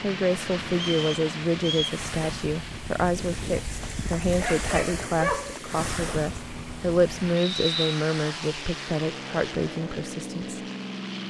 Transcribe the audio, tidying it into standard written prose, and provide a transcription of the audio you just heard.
Her graceful figure was as rigid as a statue. Her eyes were fixed. Her hands were tightly clasped across her breast. Her lips moved as they murmured with pathetic, heartbreaking persistence.